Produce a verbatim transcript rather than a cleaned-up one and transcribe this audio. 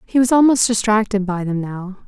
He was almost distracted by them now,